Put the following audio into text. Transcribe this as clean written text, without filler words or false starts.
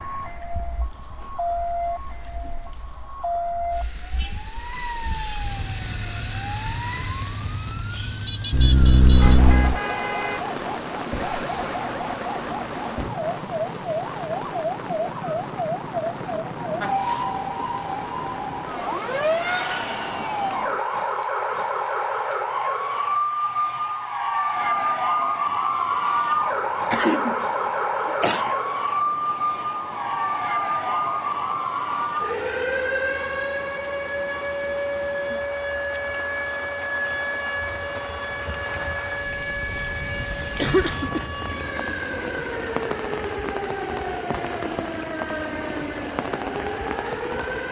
(no speech)